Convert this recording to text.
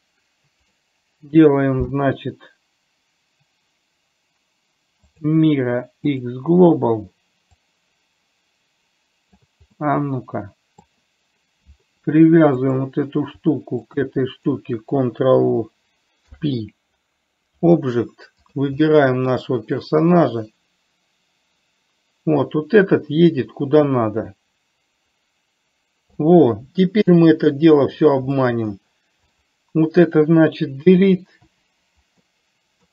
Делаем, значит, Mira X Global. А ну-ка. Привязываем вот эту штуку к этой штуке Ctrl-P. Object. Выбираем нашего персонажа. Вот этот едет куда надо. Вот. Теперь мы это дело все обманем. Вот это значит delete.